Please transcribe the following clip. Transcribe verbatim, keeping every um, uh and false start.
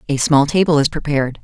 A small table is prepared.